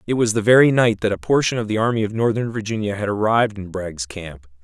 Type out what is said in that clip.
It was the very night that a portion of the Army of Northern Virginia had arrived in Bragg's camp.